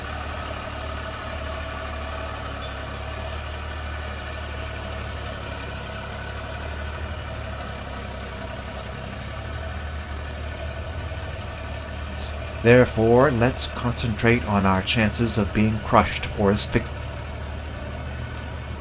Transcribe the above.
Therefore, let's concentrate on our chances of being crushed or asphyxiated.